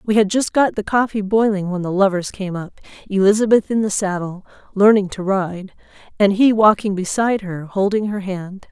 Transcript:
We had just got the coffee boiling when the lovers came up, Elizabeth in the saddle, learning to ride, and he walking beside her, holding her hand.